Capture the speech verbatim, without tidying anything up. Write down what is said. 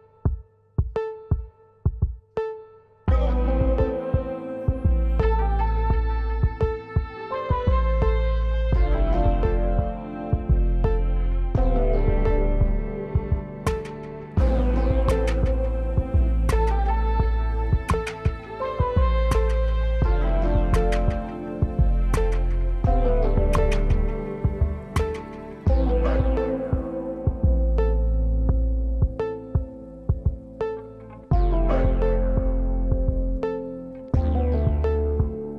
(no speech)